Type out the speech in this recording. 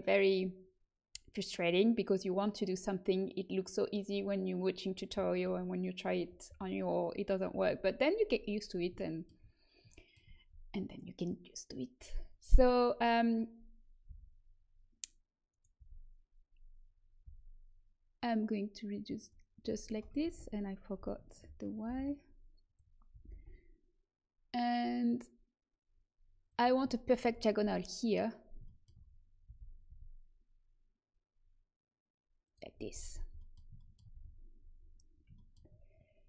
very frustrating because you want to do something, it looks so easy when you're watching tutorial, and when you try it on your, it doesn't work, but then you get used to it, and then you can just do it. So I'm going to reduce just like this, and I forgot the Y. And I want a perfect diagonal here, like this.